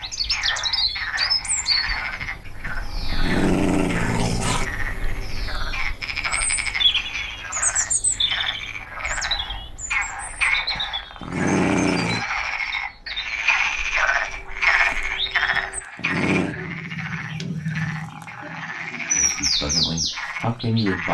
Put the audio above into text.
How can you